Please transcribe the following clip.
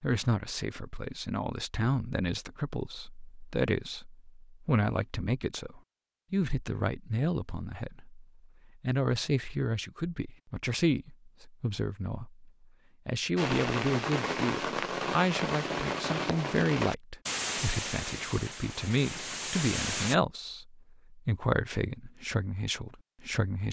There is not a safer place in all this town than is the Cripples. That is, when I like to make it so. You've hit the right nail upon the head, and are as safe here as you could be. But you see, observed Noah, as she will be able to do a good deal, I should like to take something very light. What advantage would it be to me to be anything else? Inquired Fagin, shrugging his shoulders.